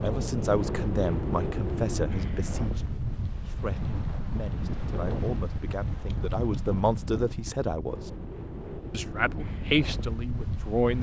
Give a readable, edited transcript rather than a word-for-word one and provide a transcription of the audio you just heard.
Ever since I was condemned, my confessor has besieged me. He threatened, menaced, till I almost began to think that I was the monster that he said I was." Mrs. Rabbit, hastily withdrawing